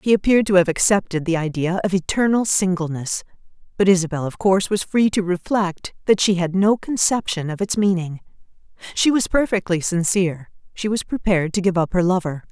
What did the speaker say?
He appeared to have accepted the idea of eternal singleness, but Isabel, of course, was free to reflect that she had no conception of its meaning. She was perfectly sincere. She was prepared to give up her lover.